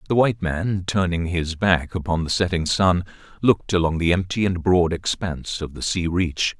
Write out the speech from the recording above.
The white man, turning his back upon the setting sun, looked along the empty and broad expanse of the sea reach.